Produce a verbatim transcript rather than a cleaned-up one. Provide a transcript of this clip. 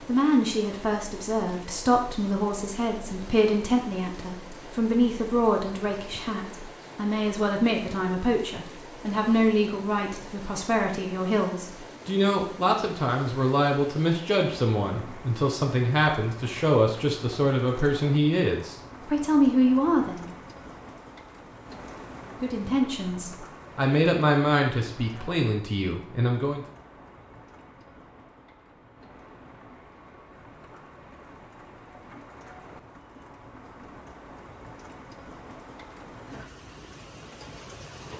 The man she had first observed stopped near the horses' heads and peered intently at her from beneath a broad and rakish hat. "I may as well admit that I am a poacher, and have no legal right to the prosperity of your hills." "Do you know, lots of times we're liable to misjudge some one, until something happens to show us just the sort of a person he is." "Pray tell me who you are, then." "Good intentions." "I made up my mind to speak plainly to you, and I'm going to..."